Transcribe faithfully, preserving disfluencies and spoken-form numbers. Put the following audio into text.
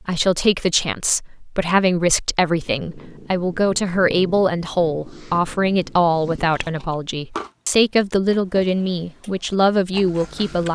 I shall take the chance, but having risked everything, I will go to her able and whole, offering it all without an apology. Sake of the little good in me, which love of you will keep alive.